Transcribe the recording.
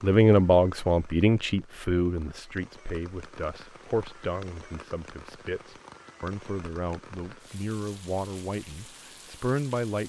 Living in a bog swamp, eating cheap food, and the streets paved with dust, horse dung, and consumptive spits. Born further out, the nearer water whitened, spurned by light